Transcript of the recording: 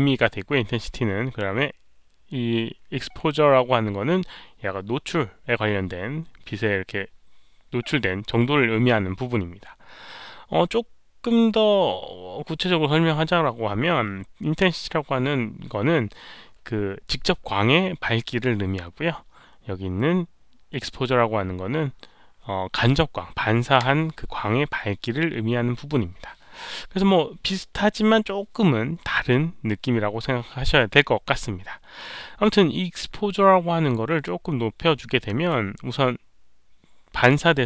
의미가 되고 인텐시티는 그 다음에 이 exposure라고 하는 거는 얘가 노출에 관련된 빛에 이렇게 노출된 정도를 의미하는 부분입니다. 조금 더 구체적으로 설명하자라고 하면 인텐시티라고 하는 거는 그 직접 광의 밝기를 의미하고요. 여기 있는 exposure라고 하는 거는 간접광, 반사한 그 광의 밝기를 의미하는 부분입니다. 그래서 뭐 비슷하지만 조금은 다른 느낌이라고 생각하셔야 될 것 같습니다. 아무튼 이 exposure라고 하는 거를 조금 높여주게 되면 우선 반사돼서